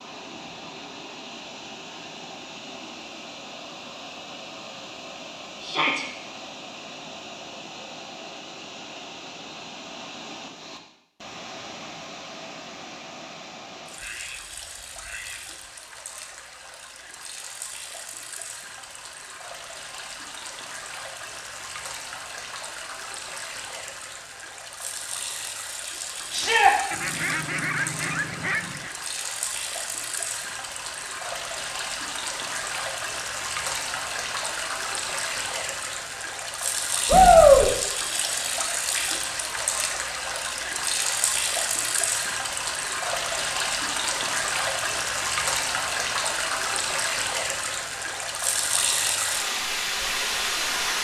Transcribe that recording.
Set.